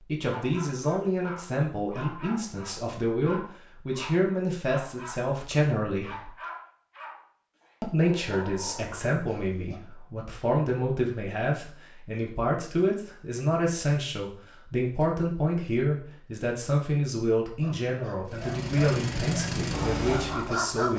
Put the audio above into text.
Each of these is only an example, an instance of the will which here manifests itself generally. What nature this example may be, what form the motive may have, and impart to it, is not essential. The important point here is that something is willed in general and the degree of intensity with which it is so willed.